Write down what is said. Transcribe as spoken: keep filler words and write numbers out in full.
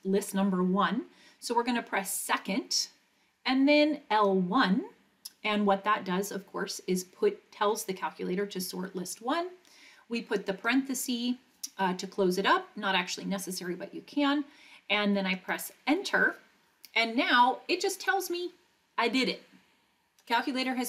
list number one. So we're going to press second and then L one. And what that does, of course, is put tells the calculator to sort list one. We put the parenthesis uh, to close it up, not actually necessary, but you can. And then I press enter. And now it just tells me I did it. Calculator has